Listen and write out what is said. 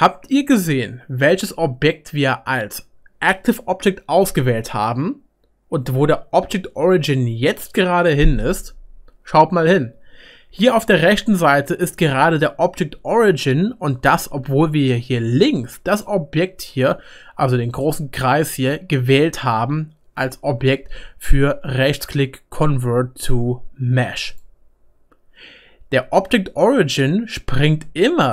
Habt ihr gesehen, welches Objekt wir als Active Object ausgewählt haben und wo der Object Origin jetzt gerade hin ist? Schaut mal hin. Hier auf der rechten Seite ist gerade der Object Origin und das, obwohl wir hier links das Objekt hier, also den großen Kreis hier, gewählt haben als Objekt für Rechtsklick Convert to Mesh. Der Object Origin springt immer